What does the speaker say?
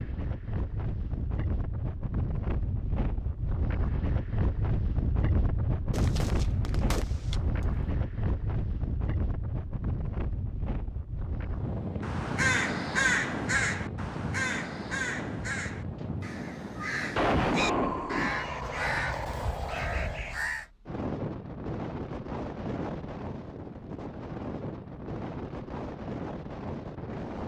(no speech)